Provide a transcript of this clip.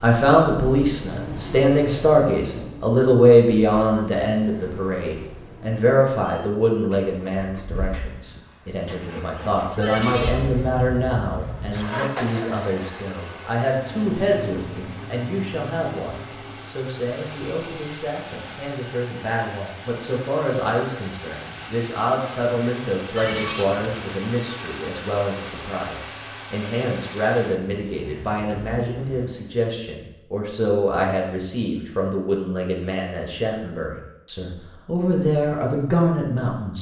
I found a policeman standing stargazing a little way beyond the end of the parade, and verified the wooden-legged man's directions. It entered into my thoughts that I might end the matter now, and let these others go. "I have 2 heads with me, and you shall have one." So saying, he opened his sack and handed her the bad one. But so far as I was concerned, this odd settlement of Frederick Waters was a mystery as well as a surprise, enhanced rather than mitigated by an imaginative suggestion, or so I had received from the wooden-legged man at Shaphambury. "Sir, over there are the Garnet Mountains.